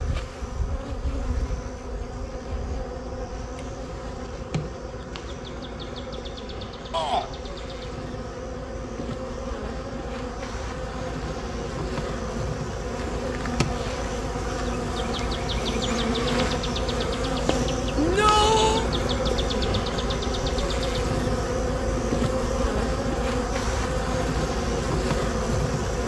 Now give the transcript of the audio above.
(no speech)